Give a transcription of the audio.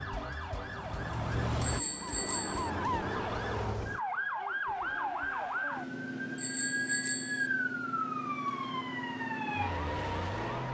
(no speech)